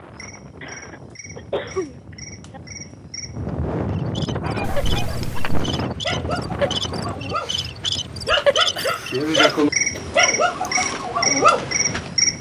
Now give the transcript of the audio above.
Vieni da con...